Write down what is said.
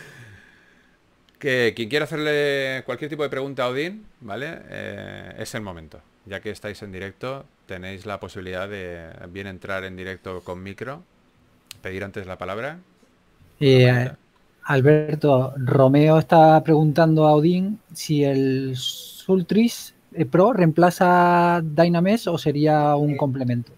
Que quien quiera hacerle cualquier tipo de pregunta a Odín, ¿vale? Es el momento. Ya que estáis en directo, tenéis la posibilidad de bien entrar en directo con micro, pedir antes la palabra. Alberto, Romeo está preguntando a Odín si el Sultris Pro reemplaza Dynamesh o sería un complemento.